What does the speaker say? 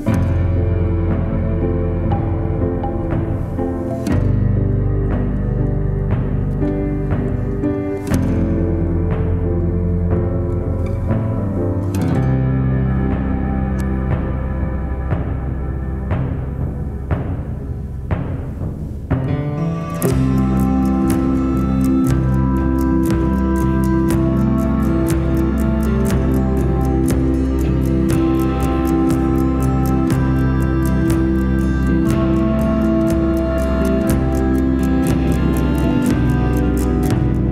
(no speech)